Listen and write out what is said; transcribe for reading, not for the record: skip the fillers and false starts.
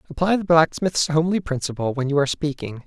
Apply the blacksmith's homely principle when you are speaking.